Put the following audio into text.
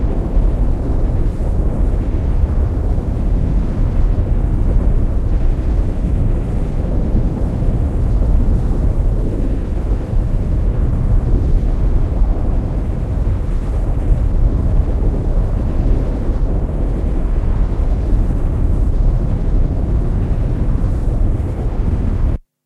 (no speech)